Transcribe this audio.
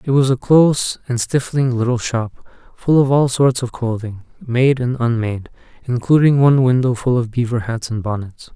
It was a close and stifling little shop, full of all sorts of clothing, made and unmade, including one window full of beaver hats and bonnets.